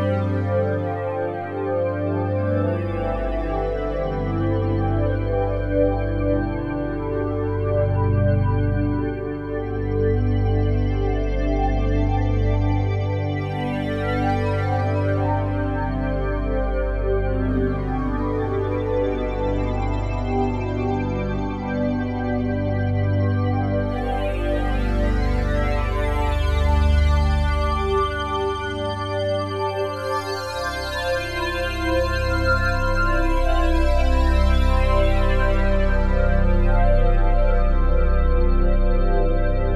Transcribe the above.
(no speech)